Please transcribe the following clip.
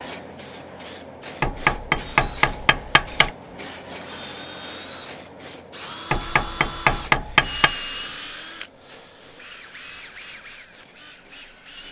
(no speech)